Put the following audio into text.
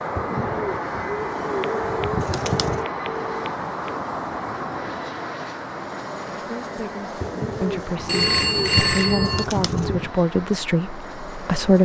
Years later, the winter proceeded, and one of the goblins which bordered the street, a sort